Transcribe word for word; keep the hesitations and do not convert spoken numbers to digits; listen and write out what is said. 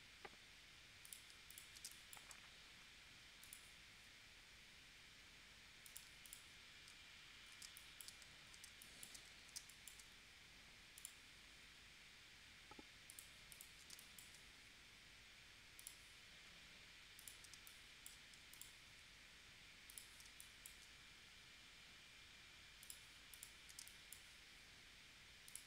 (no speech)